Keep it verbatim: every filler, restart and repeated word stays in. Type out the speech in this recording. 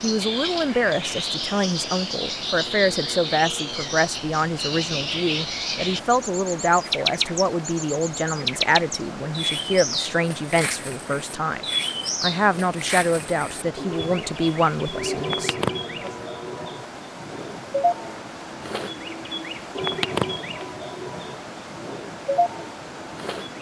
He was a little embarrassed as to telling his uncle, for affairs had so vastly progressed beyond his original view that he felt a little doubtful as to what would be the old gentleman's attitude when he should hear of the strange events for the first time. I have not a shadow of doubt that he will want to be one with us in this.